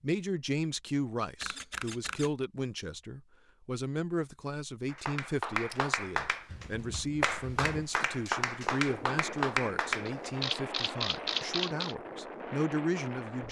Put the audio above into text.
Major James Q. Rice, who was killed at Winchester, was a member of the class of 1850 at Wesleyan and received from that institution the degree of Master of Arts in 1855. Short hours, no derision of